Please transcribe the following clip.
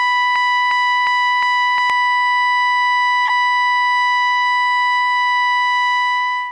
(no speech)